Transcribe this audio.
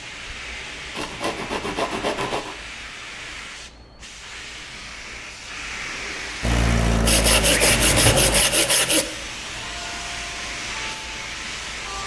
(no speech)